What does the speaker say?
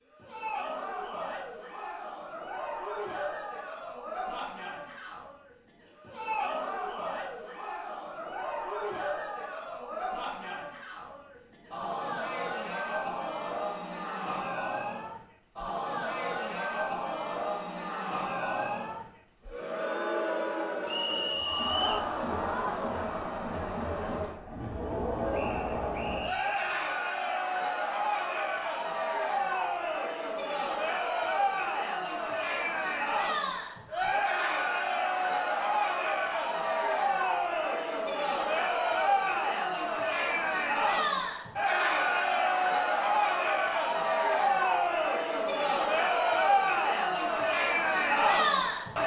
(no speech)